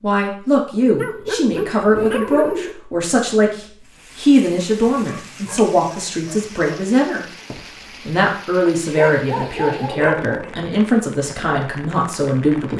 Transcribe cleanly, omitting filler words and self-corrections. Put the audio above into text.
Why, look, you, she may cover it with a brooch, or such like heathenish adornment, and so walk the streets as brave as ever. In that early severity of the Puritan character, an inference of this kind could not so indubitably